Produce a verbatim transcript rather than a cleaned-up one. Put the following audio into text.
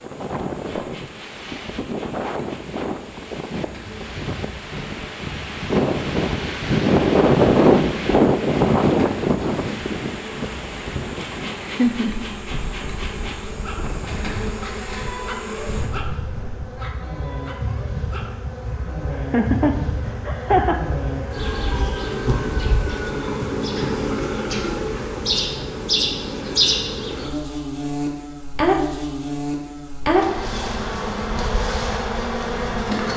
(no speech)